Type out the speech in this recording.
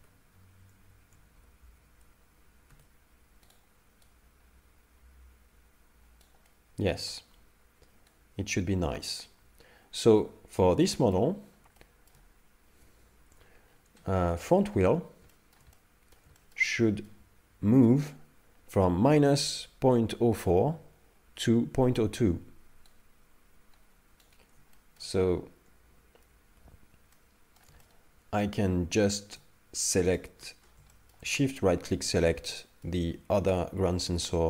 Yes, it should be nice. So for this model, front wheel should move from minus 0.04 to 0.02. So I can just select, shift right click, select the other ground sensor